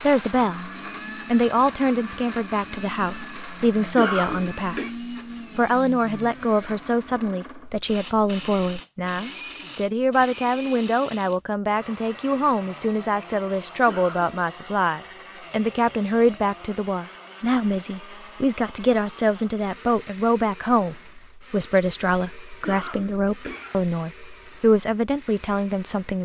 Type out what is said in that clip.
There's the bell. And they all turned and scampered back to the house, leaving Sylvia on the path. For Eleanor had let go of her so suddenly that she had fallen forward. Now, sit here by the cabin window, and I will come back and take you home as soon as I settle this trouble about my supplies. And the captain hurried back to the wharf. Now, Missy, we's got to get ourselves into that boat and row back home, whispered Estralla, grasping the rope. Eleanor, who was evidently telling them something